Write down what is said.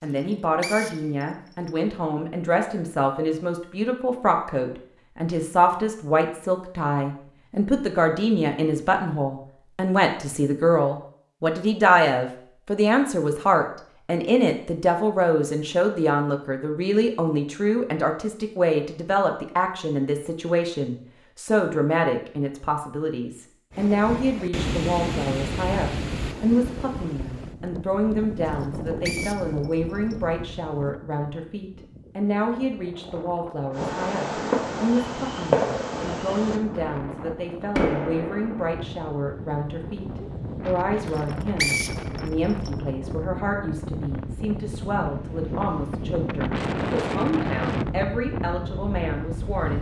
And then he bought a gardenia, and went home and dressed himself in his most beautiful frock coat, and his softest white silk tie, and put the gardenia in his buttonhole, and went to see the girl. What did he die of? For the answer was heart, and in it the devil rose and showed the onlooker the really only true and artistic way to develop the action in this situation, so dramatic in its possibilities. And now he had reached the wallflowers high up, and was plucking them, and throwing them down so that they fell in a wavering bright shower round her feet. And now he had reached the wallflowers high up, and was plucking them, and throwing them down so that they fell in a wavering bright shower round her feet. Her eyes were on him, and the empty place where her heart used to be seemed to swell till it almost choked her. His hometown, every eligible man was sworn